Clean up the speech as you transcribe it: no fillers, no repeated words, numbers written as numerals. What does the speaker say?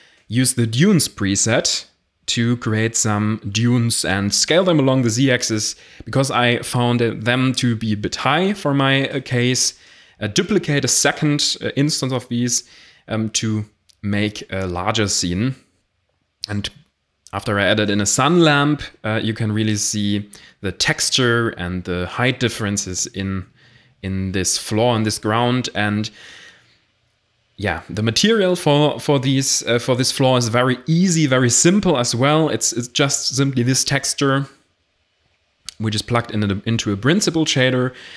Use the dunes preset to create some dunes and scale them along the z-axis because I found them to be a bit high for my case. Duplicate a second instance of these to make a larger scene. And after I added in a sun lamp, you can really see the texture and the height differences in this floor and this ground. And yeah, the material for this floor is very easy, very simple as well. It's just simply this texture, which is plugged into a Principled shader.